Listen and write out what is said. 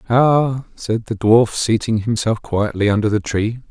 "Ah," said the dwarf, seating himself quietly under the tree,